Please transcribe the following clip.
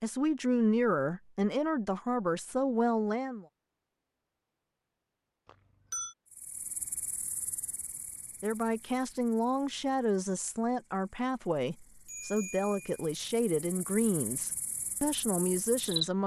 As we drew nearer and entered the harbor so well landlocked, thereby casting long shadows aslant our pathway, so delicately shaded in greens. Professional musicians among